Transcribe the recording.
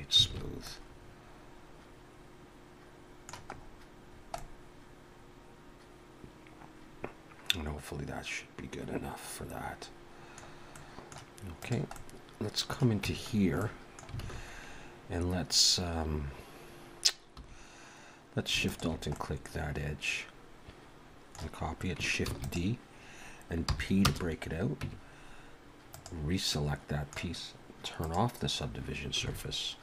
It's smooth. And hopefully that should be good enough for that. Okay, let's come into here and let's Shift Alt and click that edge and copy it, Shift D and P to break it out. Reselect that piece, turn off the subdivision surface,